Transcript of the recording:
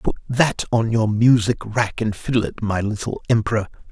Put that on your music rack and fiddle it, my little emperor.